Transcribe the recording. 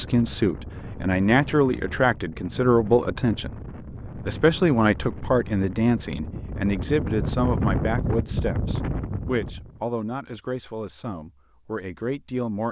skin suit, and I naturally attracted considerable attention, especially when I took part in the dancing and exhibited some of my backwoods steps, which, although not as graceful as some, were a great deal more